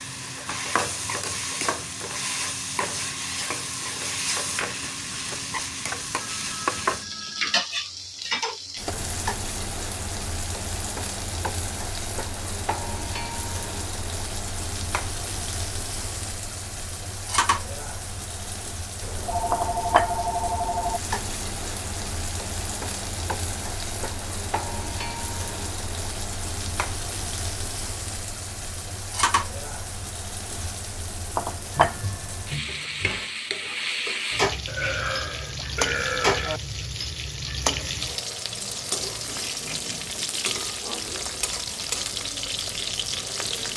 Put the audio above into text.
(no speech)